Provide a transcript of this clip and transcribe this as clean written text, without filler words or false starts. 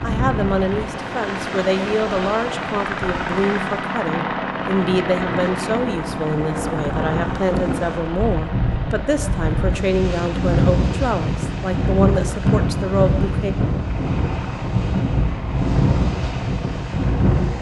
I have them on an east fence where they yield a large quantity of bloom for cutting. Indeed, they have been so useful in this way that I have planted several more, but this time for training down to an oak trellis, like the one that supports the row of bouquet.